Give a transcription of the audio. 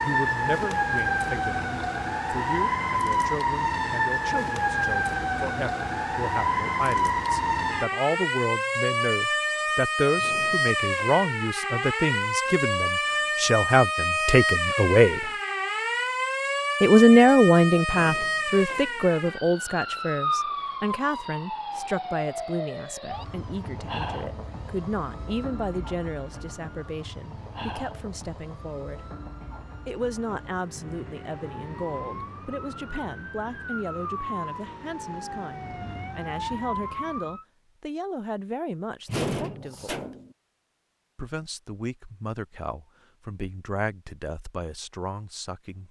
You would never win again. For you and your children and your children's children forever will have no islands, that all the world may know that those who make a wrong use of the things given them shall have them taken away. It was a narrow winding path through a thick grove of old Scotch firs, and Catherine, struck by its gloomy aspect and eager to enter it, could not, even by the general's disapprobation, be kept from stepping forward. It was not absolutely ebony and gold, but it was Japan, black and yellow Japan of the handsomest kind, and as she held her candle, the yellow had very much the effect of gold. Prevents the weak mother cow from being dragged to death by a strong sucking